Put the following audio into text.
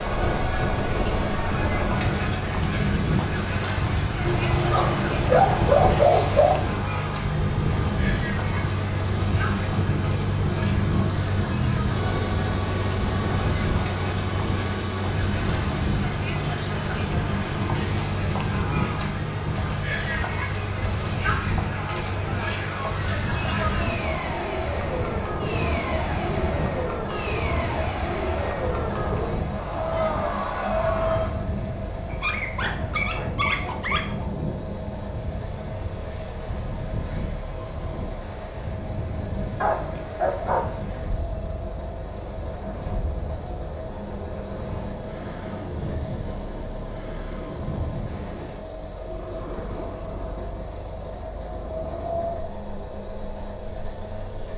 (no speech)